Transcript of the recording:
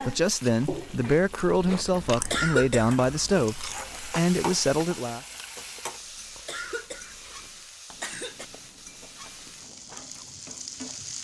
But just then, the bear curled himself up and lay down by the stove, and it was settled at last.